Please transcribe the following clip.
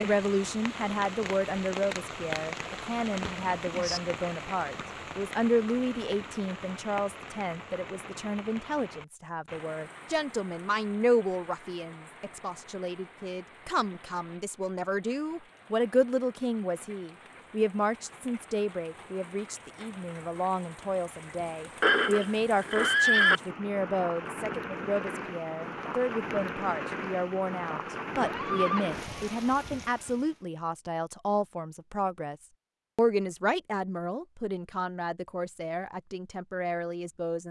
The revolution had the word under Robespierre, the canon had the word under Bonaparte. It was under Louis XVIII and Charles X that it was the turn of intelligence to have the word. "Gentlemen, my noble ruffians," expostulated Kidd. Come, this will never do." What a good little king was he. "We have marched since daybreak, we have reached the evening of a long and toilsome day. We have made our first change with Mirabeau, the second with Robespierre, the third with Bonaparte. We are worn out." But, we admit, it had not been absolutely hostile to all forms of progress. "Morgan is right, Admiral," put in Conrad the Corsair, acting temporarily as bosun.